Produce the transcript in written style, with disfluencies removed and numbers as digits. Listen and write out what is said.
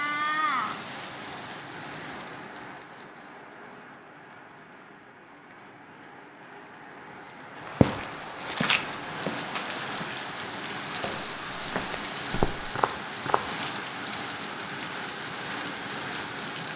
(no speech)